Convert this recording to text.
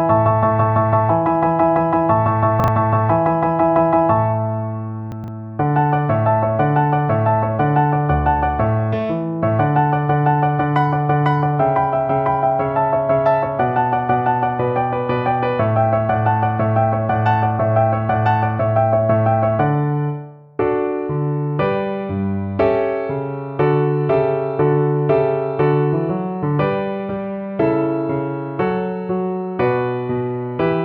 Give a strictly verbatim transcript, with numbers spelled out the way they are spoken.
(no speech)